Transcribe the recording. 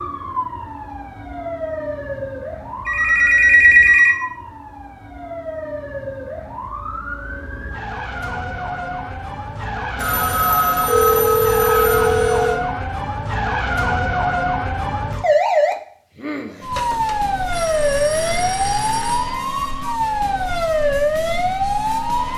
(no speech)